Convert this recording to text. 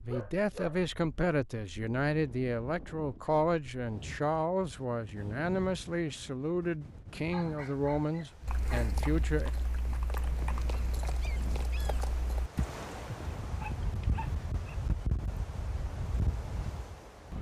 The death of his competitors united the Electoral College, and Charles was unanimously saluted King of the Romans and future.